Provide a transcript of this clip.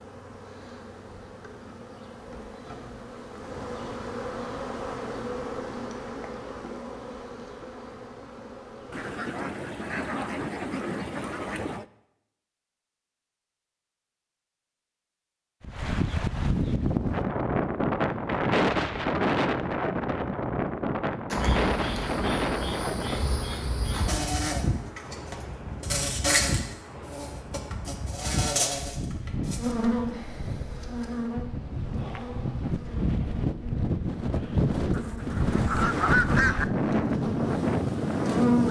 (no speech)